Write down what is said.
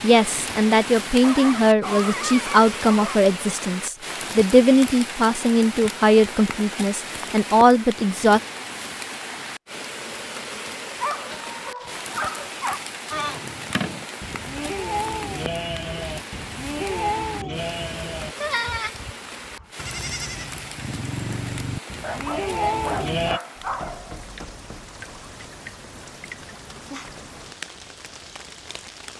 Yes, and that your painting her was the chief outcome of her existence, the divinity passing into higher completeness and all but exhausted.